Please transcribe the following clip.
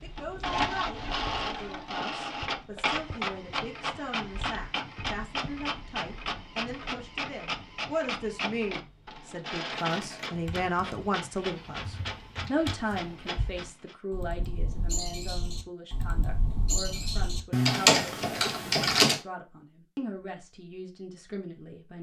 It goes all right, said the little mouse, but still he laid a big stone in the sack, fastened it up tight, and then pushed it in. What does this mean? Said Big Klaus, and he ran off at once to Little Klaus. No time can efface the cruel ideas of a man's own foolish conduct, or affronts which power brought upon him. A rest he used indiscriminately by